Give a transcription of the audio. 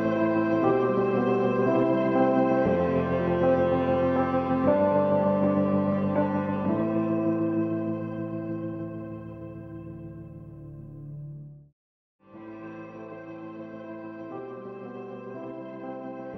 (no speech)